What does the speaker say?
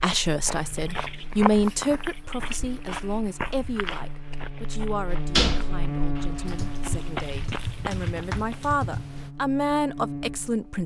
Ashurst, I said, you may interpret prophecy as long as ever you like, but you are a dear, kind old gentleman, second day, and remembered my father, a man of excellent principles.